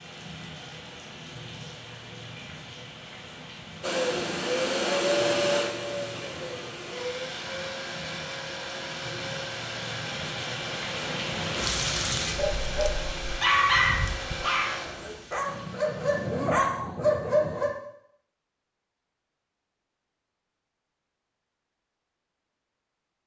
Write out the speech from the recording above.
(no speech)